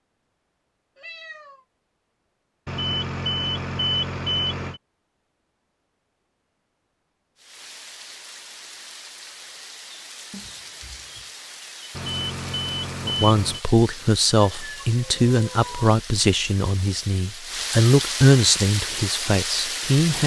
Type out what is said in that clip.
Once pulled herself into an upright position on his knee, and looked earnestly into his face. He